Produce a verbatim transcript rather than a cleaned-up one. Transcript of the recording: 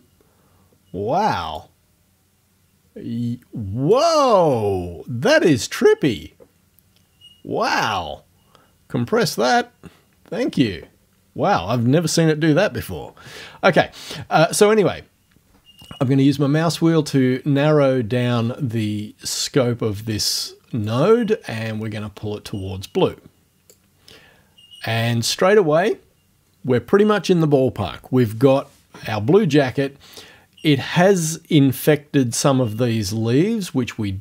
Wow. Whoa! That is trippy. Wow. Compress that. Thank you. Wow, I've never seen it do that before. Okay, uh, so anyway, I'm going to use my mouse wheel to narrow down the scope of this node, and we're going to pull it towards blue. And straight away, we're pretty much in the ballpark. We've got our blue jacket. It has infected some of these leaves, which we